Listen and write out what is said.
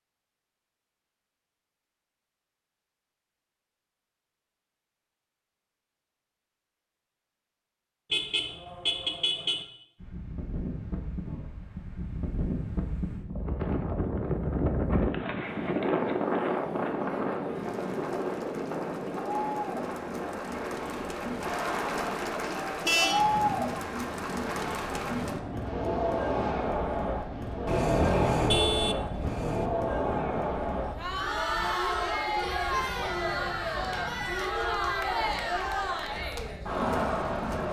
(no speech)